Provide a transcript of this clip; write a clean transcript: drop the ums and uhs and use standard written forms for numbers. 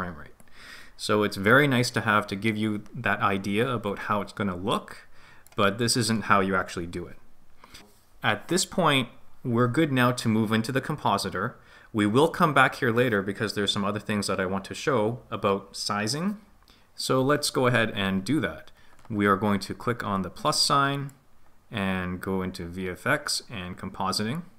frame rate. So it's very nice to have to give you that idea about how it's going to look, but this isn't how you actually do it. At this point, we're good now to move into the compositor. We will come back here later because there's some other things that I want to show about sizing. So let's go ahead and do that. We are going to click on the plus sign and go into VFX and compositing.